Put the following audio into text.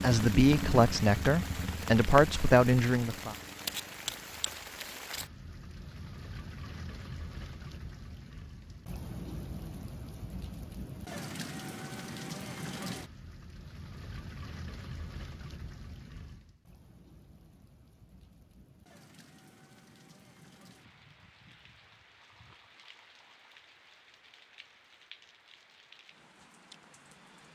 As the bee collects nectar and departs without injuring the flower.